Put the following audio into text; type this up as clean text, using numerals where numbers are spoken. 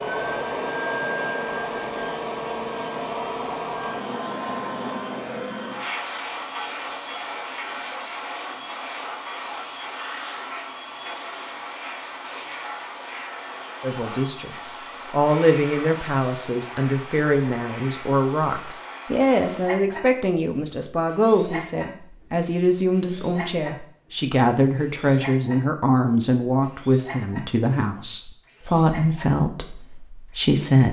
Several districts, all living in their palaces under fairy mounds or rocks. "Yes, I was expecting you, Mr. Spargo," he said, as he resumed his own chair. She gathered her treasures in her arms and walked with them to the house. "Thought and felt," she said.